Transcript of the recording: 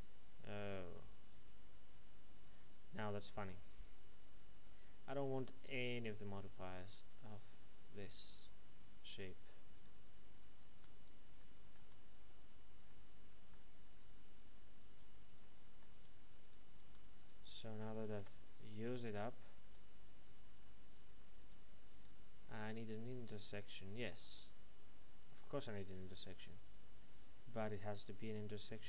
Oh. Now that's funny. I don't want any of the modifiers of this shape. So now that I've used it up, I need an intersection. Yes, of course I need an intersection, but it has to be an intersection